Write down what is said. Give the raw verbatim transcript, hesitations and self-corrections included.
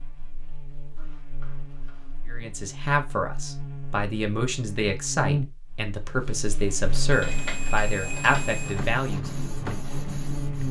Experiences have for us by the emotions they excite and the purposes they subserve by their affective values.